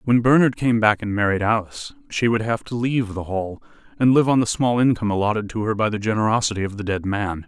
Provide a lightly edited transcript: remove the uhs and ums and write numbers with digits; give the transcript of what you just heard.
When Bernard came back and married Alice, she would have to leave the Hall and live on the small income allotted to her by the generosity of the dead man.